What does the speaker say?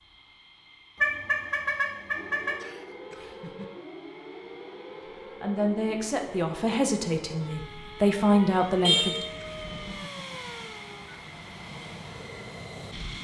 And then they accept the offer hesitatingly. They find out the length of